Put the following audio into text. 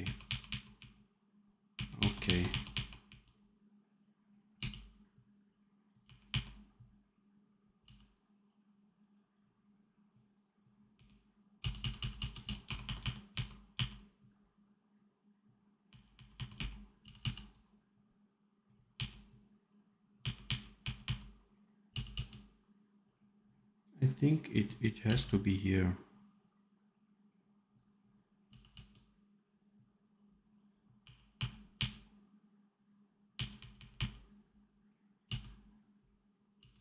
Ok. I think it has to be here.